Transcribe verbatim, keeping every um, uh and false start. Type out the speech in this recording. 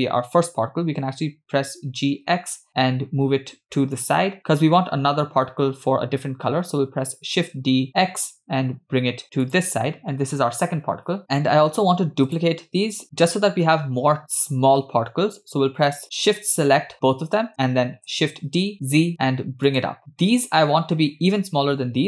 our first particle, we can actually press G X and move it to the side because we want another particle for a different color. So we'll press Shift D X and bring it to this side. And this is our second particle. And I also want to duplicate these just so that we have more small particles. So we'll press Shift Select both of them and then Shift D, Z and bring it up. These I want to be even smaller than these.